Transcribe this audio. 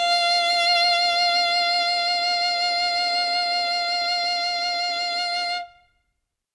(no speech)